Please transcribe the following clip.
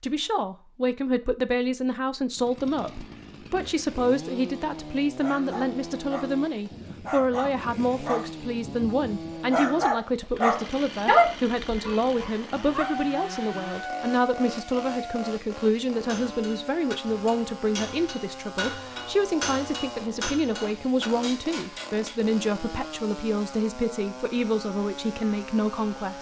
To be sure, Wakem had put the Baileys in the house and sold them up, but she supposed that he did that to please the man that lent Mr. Tulliver the money, for a lawyer had more folks to please than one, and he wasn't likely to put Mr. Tulliver, who had gone to law with him, above everybody else in the world. And now that Mrs. Tulliver had come to the conclusion that her husband was very much in the wrong to bring her into this trouble, she was inclined to think that his opinion of Wakem was wrong too. First, the ninja perpetual appeals to his pity for evils over which he can make no conquest.